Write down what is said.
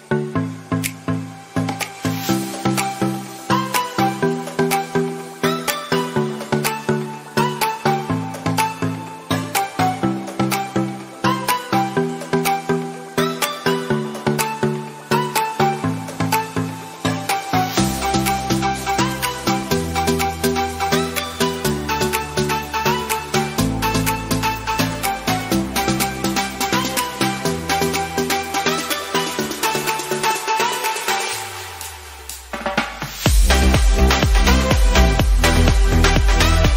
(no speech)